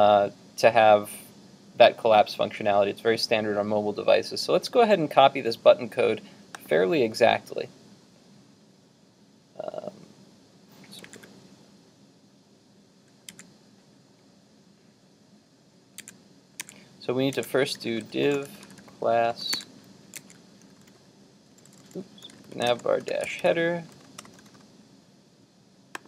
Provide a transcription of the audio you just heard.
to have that collapse functionality. It's very standard on mobile devices. So let's go ahead and copy this button code fairly exactly. So we need to first do div class navbar-header